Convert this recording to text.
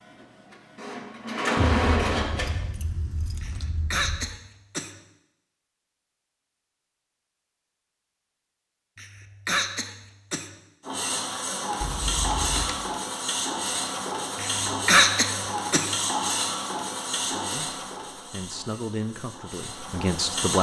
Snuggled in comfortably against the black